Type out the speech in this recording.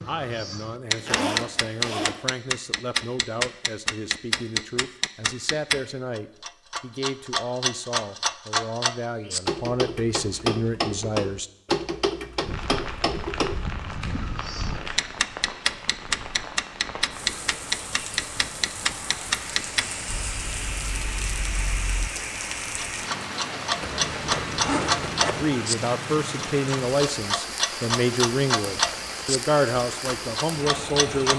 I have none, answered the mustanger with a frankness that left no doubt as to his speaking the truth. As he sat there tonight, he gave to all he saw a wrong value, and upon it based his ignorant desires. Without first obtaining a license from Major Ringwood, to the guardhouse like the humblest soldier